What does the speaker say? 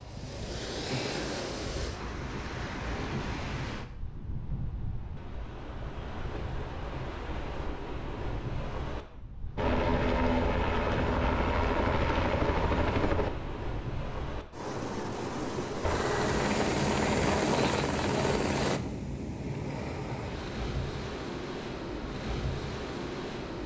(no speech)